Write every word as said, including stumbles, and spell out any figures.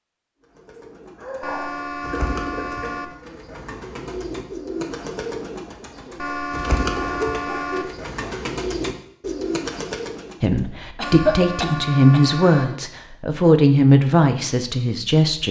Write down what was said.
him, dictating to him his words, affording him advice as to his gestures.